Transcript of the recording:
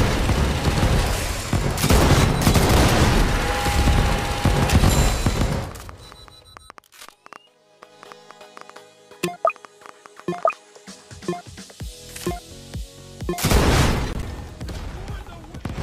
(no speech)